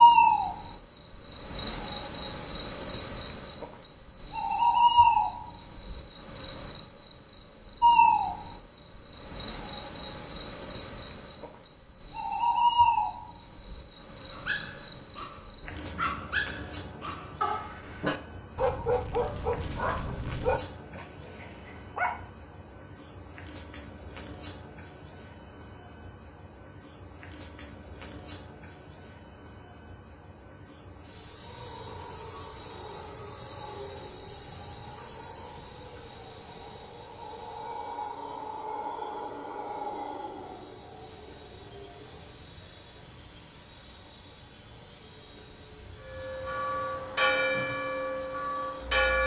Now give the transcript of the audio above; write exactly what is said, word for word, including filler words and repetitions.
(no speech)